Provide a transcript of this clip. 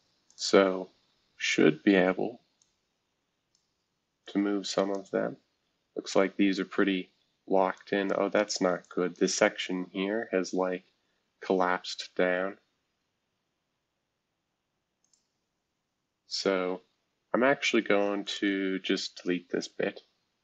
So should be able to move some of them. Looks like these are pretty locked in. Oh, that's not good. This section here has like collapsed down. So I'm actually going to just delete this bit